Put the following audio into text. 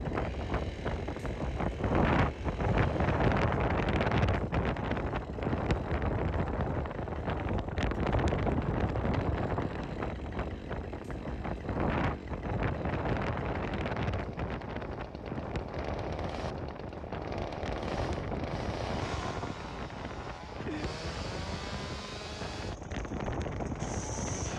(no speech)